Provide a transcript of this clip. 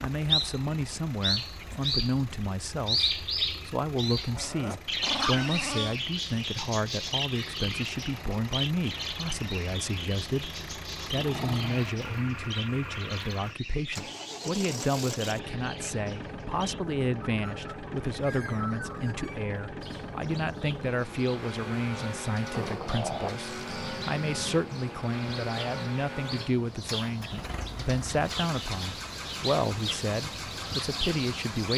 I may have some money somewhere, unbeknown to myself, so I will look and see. Though I must say I do think it hard that all the expenses should be borne by me. Possibly, I suggested. That is in a measure owing to the nature of their occupation. What he had done with it I cannot say. Possibly it had vanished, with his other garments, into air. I do not think that our field was arranged on scientific principles. I may certainly claim that I had nothing to do with its arrangement. Ben sat down upon it. Well, he said, it's a pity it should be wasted.